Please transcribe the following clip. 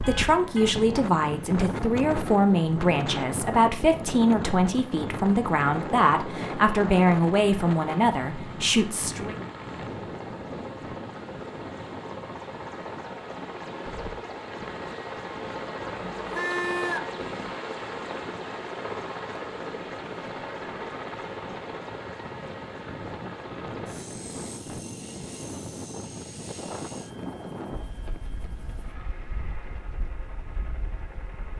The trunk usually divides into 3 or 4 main branches, about 15 or 20 feet from the ground that, after bearing away from one another, shoot straight.